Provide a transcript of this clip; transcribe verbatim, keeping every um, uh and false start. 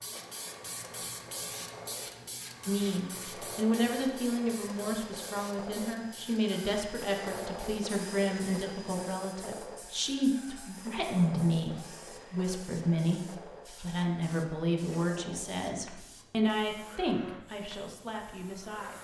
Need. And whenever the feeling of remorse was strong within her, she made a desperate effort to please her grim and difficult relative. She threatened me, whispered Minnie, but I never believe a word she says. And I think I shall slap you beside.